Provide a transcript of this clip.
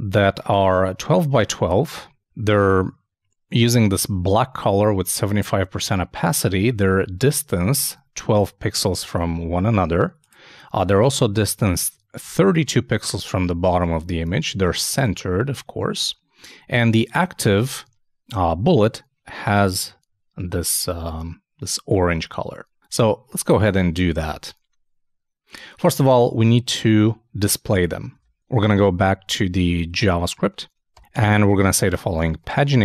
that are 12 by 12. They're using this black color with 75% opacity. They're distanced 12 pixels from one another. They're also distanced 32 pixels from the bottom of the image. They're centered, of course. And the active bullet has this orange color. So let's go ahead and do that. First of all, we need to display them. We're going to go back to the JavaScript and we're going to say the following: paginate